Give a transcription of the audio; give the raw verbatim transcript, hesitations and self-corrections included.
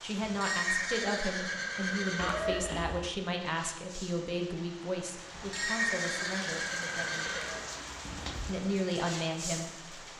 She had not asked it of him, and he would not face that which she might ask if he obeyed the weak voice which counseled a surrender to the judgment, and it nearly unmanned him.